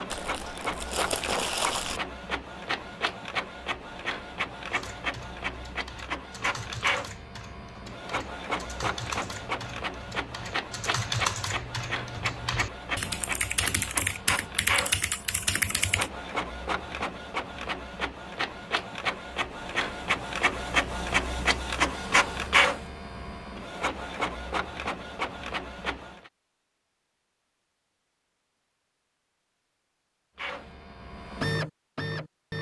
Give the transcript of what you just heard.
(no speech)